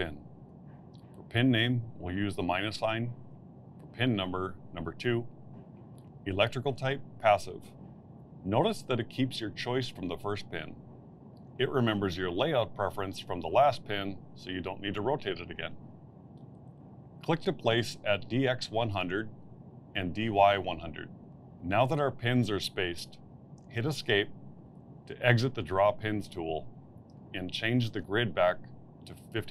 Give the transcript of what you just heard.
pin. For pin name, we'll use the minus sign. For pin number 2. Electrical type, passive. Notice that it keeps your choice from the first pin. It remembers your layout preference from the last pin, so you don't need to rotate it again. Click to place at DX100 and DY100. Now that our pins are spaced, hit Escape to exit the Draw Pins tool and change the grid back to 50.